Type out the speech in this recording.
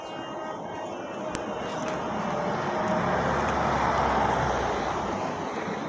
(no speech)